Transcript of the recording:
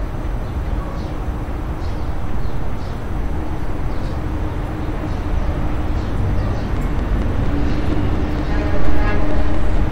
(no speech)